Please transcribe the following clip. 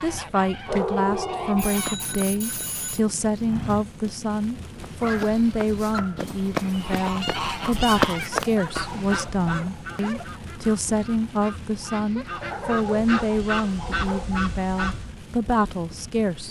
This fight did last from break of day till setting of the sun, for when they rung the evening bell, the battle scarce was done. Till setting of the sun, for when they rung the evening bell, the battle scarce